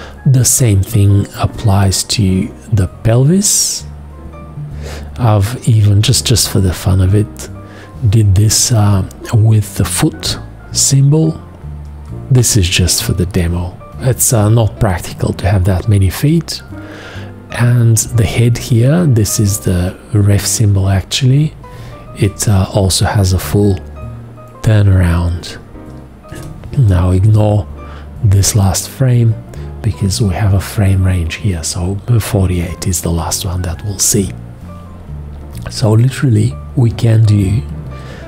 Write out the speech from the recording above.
The same thing applies to the pelvis. I've even, just for the fun of it, did this with the foot symbol. This is just for the demo. It's not practical to have that many feet. And the head here, this is the ref symbol actually. It also has a full turnaround. Now ignore this last frame because we have a frame range here, so 48 is the last one that we'll see. So literally we can do